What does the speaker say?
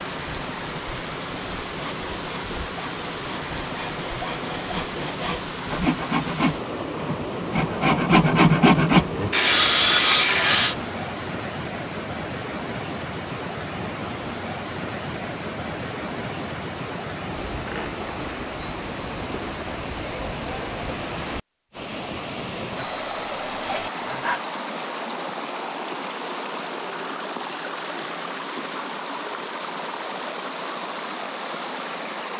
(no speech)